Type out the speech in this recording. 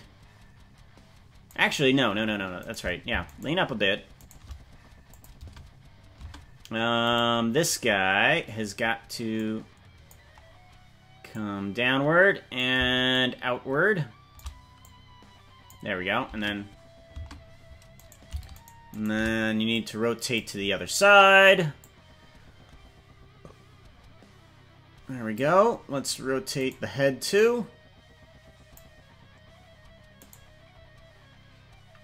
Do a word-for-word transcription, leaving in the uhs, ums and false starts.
Actually, no, no, no, no, no. That's right. Yeah, lean up a bit. Um, this guy has got to come downward and outward. There we go. And then, and then you need to rotate to the other side. There we go. Let's rotate the head too.